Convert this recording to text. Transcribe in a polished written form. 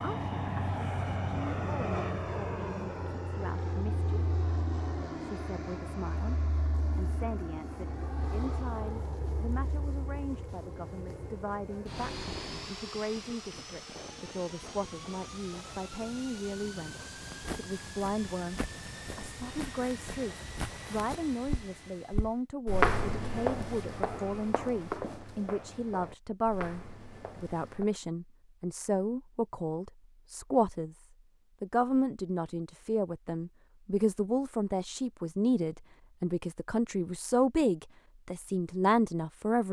"You out of mischief," she said with a smile, and Sandy answered, "In time, the matter was arranged by the government's dividing the back country into grazing districts, which all the squatters might use by paying a yearly rent." It was Blindworm, a spotted grey streak, riding noiselessly along towards the decayed wood of a fallen tree, in which he loved to burrow, without permission, and so were called squatters. The government did not interfere with them, because the wool from their sheep was needed, and because the country was so big, there seemed land enough for everyone.